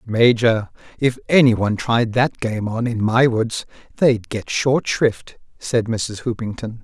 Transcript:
"Major, if anyone tried that game on in my woods, they'd get short shrift," said Mrs. Hoopington.